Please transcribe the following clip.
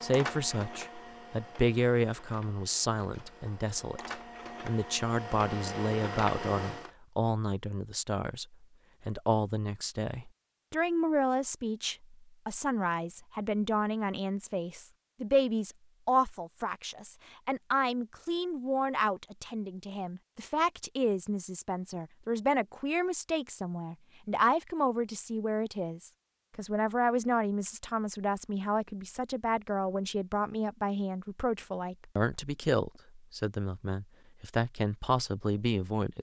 Save for such, that big area of common was silent and desolate, and the charred bodies lay about on it all night under the stars, and all the next day. During Marilla's speech, a sunrise had been dawning on Anne's face. The baby's awful fractious, and I'm clean worn out attending to him. The fact is, Mrs. Spencer, there's been a queer mistake somewhere, and I've come over to see where it is. 'Cause whenever I was naughty, Mrs. Thomas would ask me how I could be such a bad girl when she had brought me up by hand, reproachful-like. "Aren't to be killed," said the milkman, "if that can possibly be avoided."